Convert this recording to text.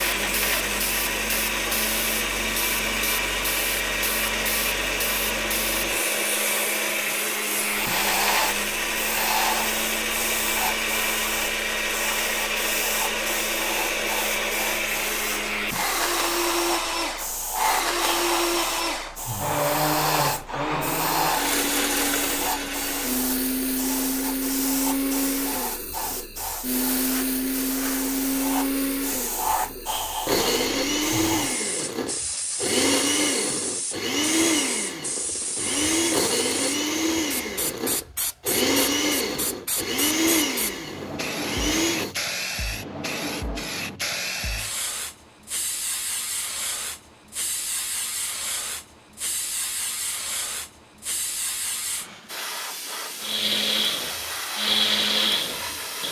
(no speech)